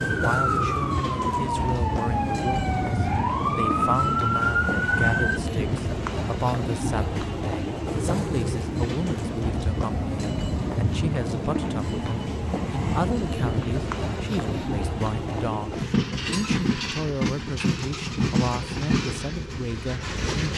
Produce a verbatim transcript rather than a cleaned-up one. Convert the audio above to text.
While the children of Israel were in the wilderness, they found a man that gathered sticks upon the Sabbath day. In some places, a woman is believed to accompany him, and she has a butter tub with him. In other localities, she is replaced by a dog. Ancient pictorial representation of Aslan, the seventh breaker,